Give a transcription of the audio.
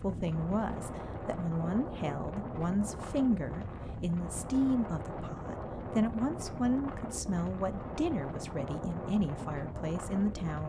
The thing was that when one held one's finger in the steam of the pot, then at once one could smell what dinner was ready in any fireplace in the town.